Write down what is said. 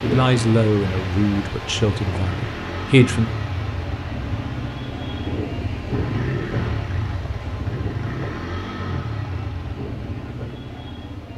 It lies low in a rude but sheltered valley, hid from